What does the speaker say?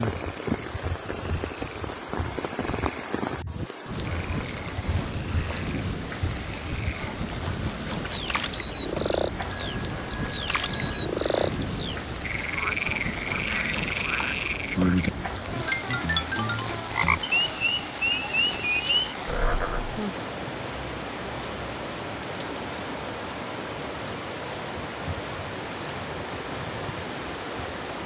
(no speech)